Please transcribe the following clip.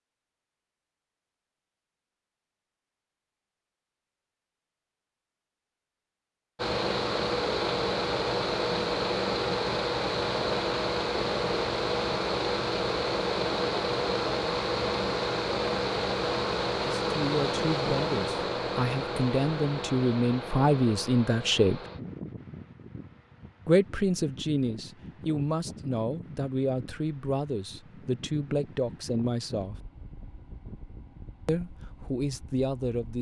These are two brothers. I have condemned them to remain 5 years in that shape. Great Prince of Genies, you must know that we are 3 brothers, the 2 black dogs and myself. Who is the other of these?